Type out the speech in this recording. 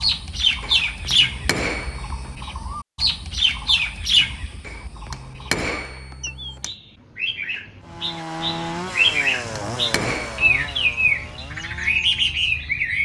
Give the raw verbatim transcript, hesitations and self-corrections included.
(no speech)